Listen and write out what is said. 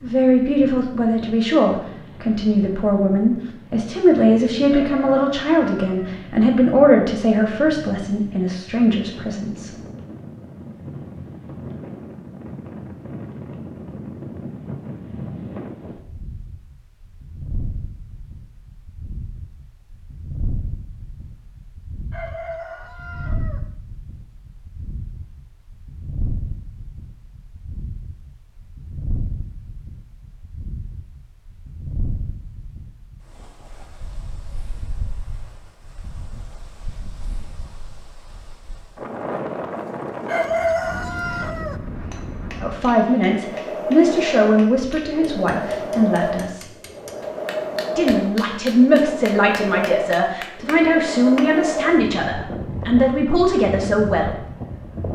Very beautiful weather, to be sure, continued the poor woman, as timidly as if she had become a little child again, and had been ordered to say her first lesson in a stranger's presence. About 5 minutes, Mr. Sherwin whispered to his wife and left us. Delighted, most delighted, my dear sir, to find how soon we understand each other, and that we pull together so well.